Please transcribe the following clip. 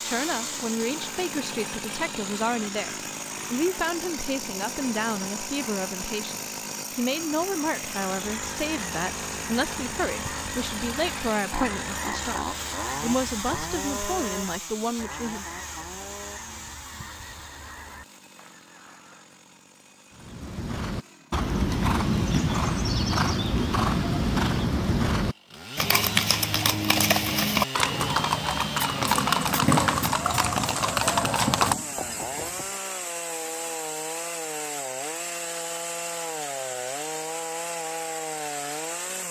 Sure enough, when we reached Baker Street, the detective was already there, and we found him pacing up and down in a fever of impatience. He made no remark, however, save that, unless we hurried, we should be late for our appointment with Lestrade. It was a bust of Napoleon like the one which we had.